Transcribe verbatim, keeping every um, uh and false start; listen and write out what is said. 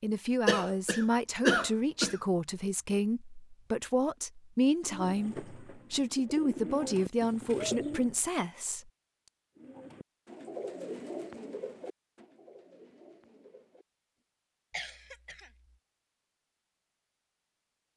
In a few hours he might hope to reach the court of his king. But what, meantime, should he do with the body of the unfortunate princess?